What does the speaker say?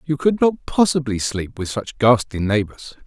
You could not possibly sleep with such ghastly neighbours.